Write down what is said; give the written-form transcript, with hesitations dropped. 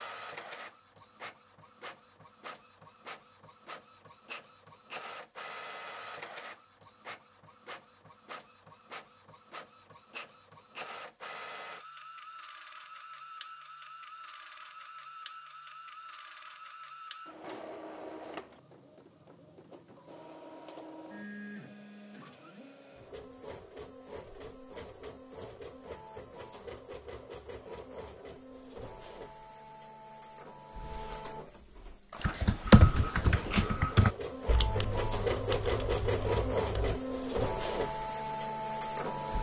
(no speech)